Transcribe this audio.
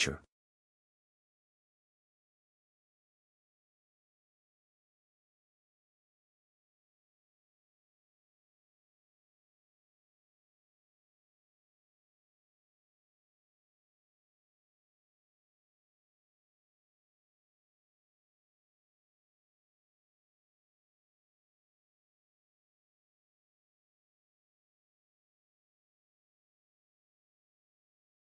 (no speech)